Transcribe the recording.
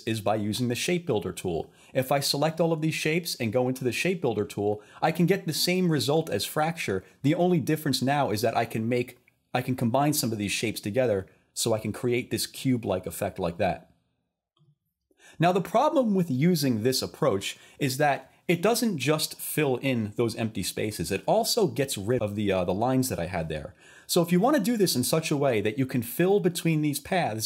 is by using the Shape Builder tool. If I select all of these shapes and go into the Shape Builder tool, I can get the same result as Fracture. The only difference now is that I can combine some of these shapes together so I can create this cube-like effect like that. Now, the problem with using this approach is that it doesn't just fill in those empty spaces. It also gets rid of the lines that I had there. So if you want to do this in such a way that you can fill between these paths